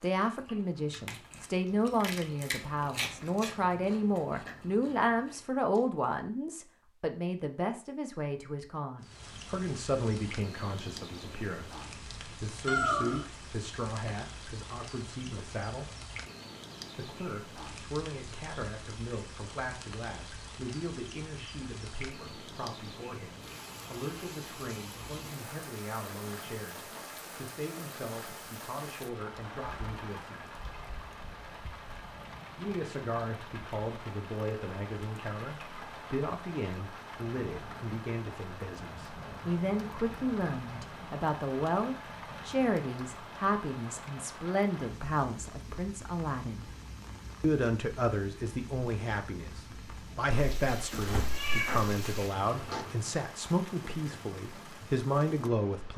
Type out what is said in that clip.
The African magician stayed no longer near the palace, nor cried any more, "New lamps for old ones," but made the best of his way to his khan. Perkins suddenly became conscious of his appearance. His serge suit, his straw hat, his awkward seat in the saddle. The clerk, swirling a cataract of milk from glass to glass, revealed the inner sheet of the paper propped before him. Alert as a train, flung him heavily out among the chairs. To save himself, he caught a shoulder and dropped into a seat. "Give me a cigar," he called to the boy at the magazine counter, bit off the end, lit it, and began to think business. He then quickly learned about the wealth, charities, happiness, and splendid palace of Prince Aladdin. "Good unto others is the only happiness. By heck, that's true," he commented aloud, and sat smoking peacefully, his mind aglow with pleasure.